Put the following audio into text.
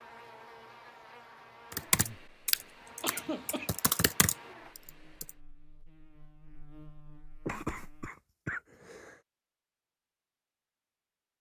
(no speech)